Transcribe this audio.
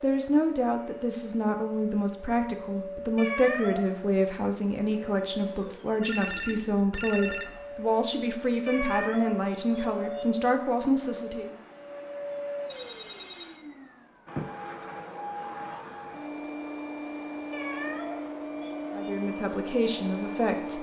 There is no doubt that this is not only the most practical, but the most decorative way of housing any collection of books large enough to be so employed. The walls should be free from pattern and light and color, since dark walls necessitate either misapplication of effects